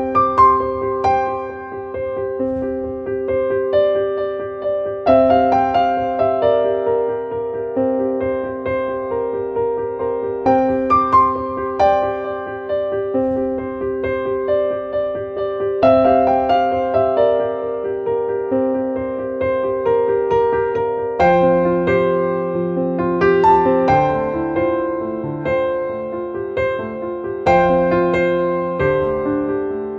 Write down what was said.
(no speech)